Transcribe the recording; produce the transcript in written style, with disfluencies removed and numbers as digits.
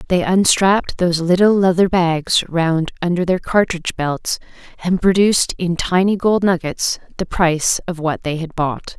They unstrapped those little leather bags round under their cartridge belts and produced in tiny gold nuggets the price of what they had bought.